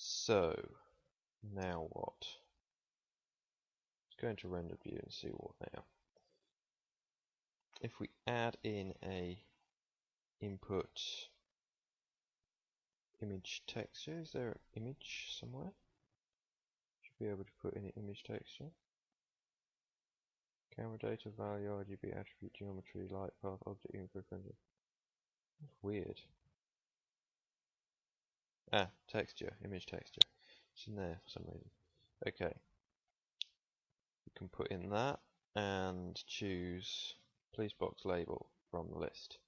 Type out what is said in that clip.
So, now what? Let's go into render view and see what now. If we add in a input image texture, is there an image somewhere? Should be able to put in an image texture. Camera data, value, RGB, attribute, geometry, light path, object info, render. Weird. Ah, texture, image texture. It's in there for some reason. Okay. You can put in that and choose please box label from the list.